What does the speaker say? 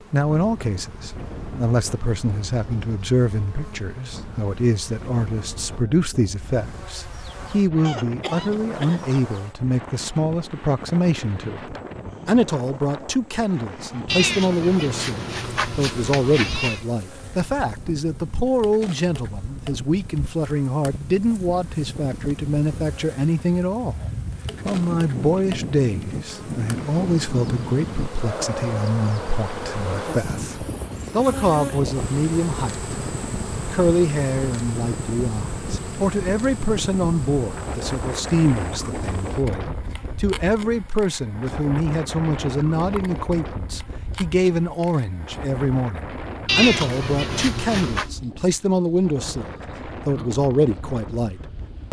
Now, in all cases, unless the person has happened to observe in pictures how it is that artists produce these effects, he will be utterly unable to make the smallest approximation to it. Anatole brought 2 candles and placed them on the windowsill, though it was already quite light. The fact is that the poor old gentleman, his weak and fluttering heart, didn't want his factory to manufacture anything at all. From my boyish days, I had always felt a great perplexity on one point in Macbeth. Dólokhov was of medium height, curly hair and light blue eyes. For to every person on board the several steamers that they employed, to every person with whom he had so much as a nodding acquaintance, he gave an orange every morning. Anatole brought 2 candles and placed them on the windowsill, though it was already quite light.